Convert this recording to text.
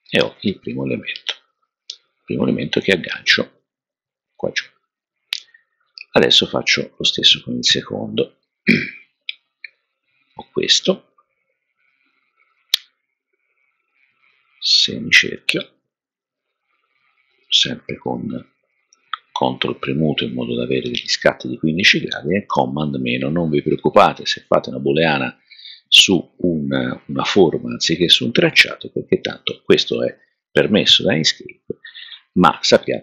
e ho il primo elemento che aggancio qua giù. Adesso faccio lo stesso con il secondo. Ho questo semicerchio, sempre con CTRL premuto in modo da avere degli scatti di 15 gradi e Command meno. Non vi preoccupate se fate una booleana su una forma anziché su un tracciato, perché tanto questo è permesso da Inkscape, ma sappiate